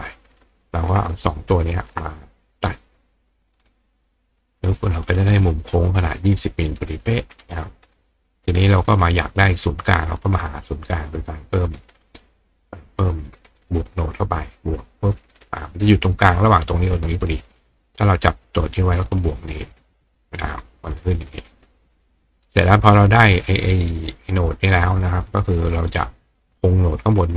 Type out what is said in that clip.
ไปเราก็เอา2ตัวนี้มาตัดแล้วเราก็จะได้มุมโค้งขนาด20มิลพอดีเป๊ะนะครับทีนี้เราก็มาอยากได้ศูนย์กลางเราก็มาหาศูนย์กลางโดยการเพิ่มบวกโนดเข้าไปบวกปุ๊บมันจะอยู่ตรงกลางระหว่างตรงนี้กับตรงนี้พอดีถ้าเราจับโจทย์ที่ไว้แล้วก็บวกนี้นะครับมันขึ้นอย่างนี้เสร็จแล้วพอเราได้ไอโนดนี้แล้วนะครับก็คือเราจะคงโนดข้างบน